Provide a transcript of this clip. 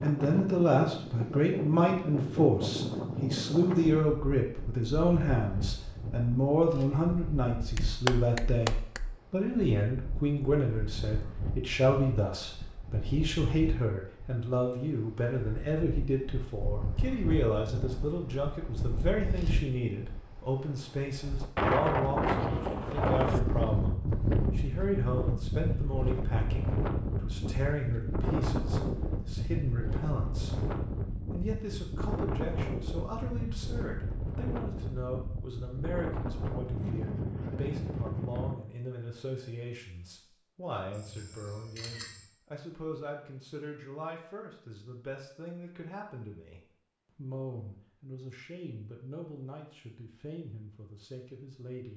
And then at the last by great might and force he slew the Earl Grip with his own hands, and more than 100 knights he slew that day. But in the end Queen Guenever said, It shall be thus, but he shall hate her and love you better than ever he did tofore. Kitty realized that this little junket was the very thing she needed. Open spaces, long walks in which to think out her problem. She hurried home and spent the morning packing. It was tearing her to pieces, this hidden repellence. And yet this occult objection was so utterly absurd. What they wanted to know was an American's point of view, based upon long and intimate associations. Why, answered Burlingame, I suppose I'd consider July 1st as the best thing that could happen to me. Moan, and was ashamed that noble knights should defame him for the sake of his lady.